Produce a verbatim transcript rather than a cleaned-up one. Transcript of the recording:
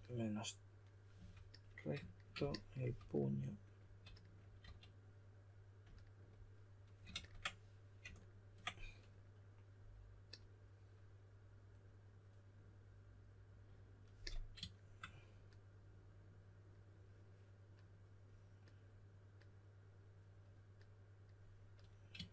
menos recto el puño.